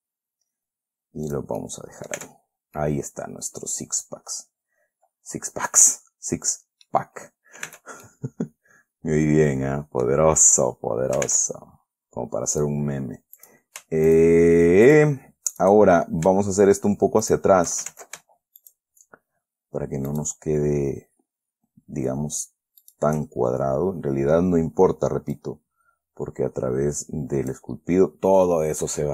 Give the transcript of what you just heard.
Y lo vamos a dejar ahí. Ahí está nuestro six pack. Muy bien, ¿eh? Poderoso. Como para hacer un meme. Ahora vamos a hacer esto un poco hacia atrás. Para que no nos quede, digamos, tan cuadrado. En realidad no importa, repito. Porque a través del esculpido todo eso se va